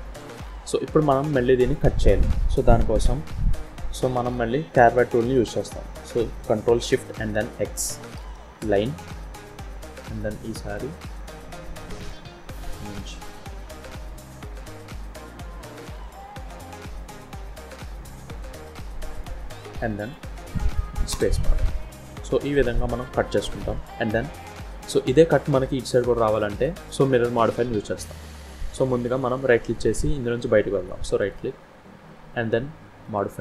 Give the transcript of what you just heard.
So ఇప్పుడు మనం మళ్ళీ దీన్ని కట్ చేయాలి. సో దానికోసం మనం మళ్ళీ క్యార్బైడ్ టూల్ని యూజ్ చేస్తాం. So control shift and then X line and then ఈసారి నుంచి and then space bar. So ఈ విధంగా మనం కట్ చేసుకుంటాం. అండ్ దెన్ సో ఇదే కట్ మనకి ఇటు సైడ్ కూడా రావాలంటే సో మిర్రర్ మాడిఫైర్ని యూజ్ చేస్తాం. సో ముందుగా మనం రైట్ క్లిక్ చేసి ఇందులో నుంచి బయటకు వెళ్దాం. So right click and then modify